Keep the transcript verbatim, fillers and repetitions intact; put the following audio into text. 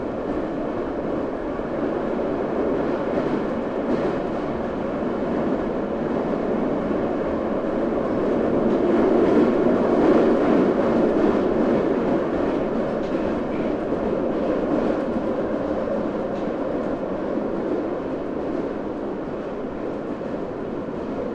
(no speech)